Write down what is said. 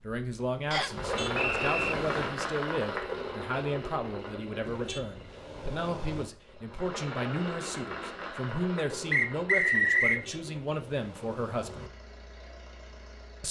During his long absence, it was doubtful whether he still lived, and highly improbable that he would ever return. Penelope was importuned by numerous suitors, from whom there seemed no refuge but in choosing one of them for her husband.